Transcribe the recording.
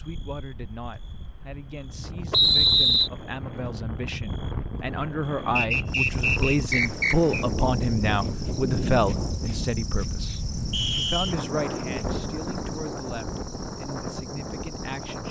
Sweetwater did not, had again seized the victim of Amabel's ambition, and under her eye, which was blazing full upon him now with a fell and steady purpose, he found his right hand stealing toward the left, and in the significant action